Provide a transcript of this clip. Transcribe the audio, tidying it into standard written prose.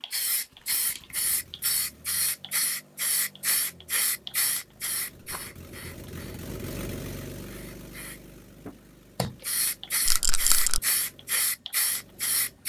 (no speech)